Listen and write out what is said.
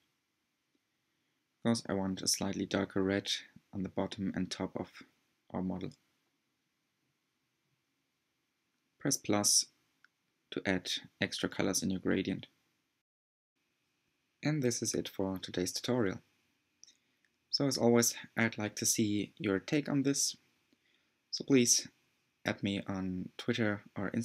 Because I want a slightly darker red on the bottom and top of our model. Press plus to add extra colors in your gradient. And this is it for today's tutorial. So as always, I'd like to see your take on this. So please add me on Twitter or Instagram.